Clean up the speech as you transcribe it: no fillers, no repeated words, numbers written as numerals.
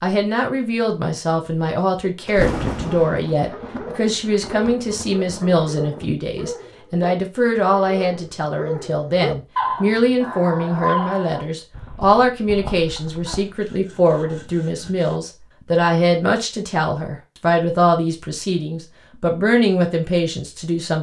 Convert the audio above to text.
I had not revealed myself and my altered character to Dora yet, because she was coming to see Miss Mills in a few days, and I deferred all I had to tell her until then, merely informing her in my letters — all our communications were secretly forwarded through Miss Mills — that I had much to tell her, satisfied with all these proceedings, but burning with impatience to do something